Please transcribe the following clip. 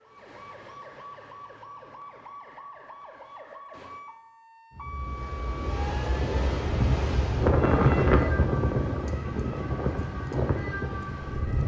(no speech)